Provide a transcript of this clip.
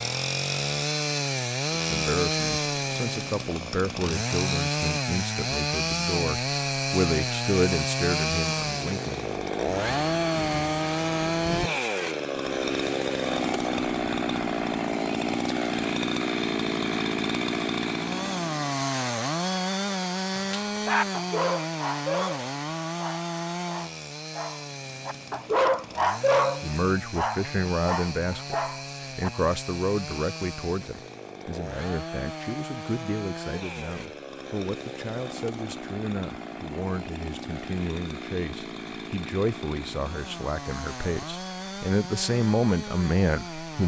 It's embarrassing. Since a couple of barefooted children came instantly to the door, where they stood and stared at him unwinkingly. He emerged with fishing rod and basket and crossed the road directly towards him. As a matter of fact, she was a good deal excited now, for what the child said was true enough to warrant his continuing the chase. He joyfully saw her slacken her pace, and at the same moment a man, who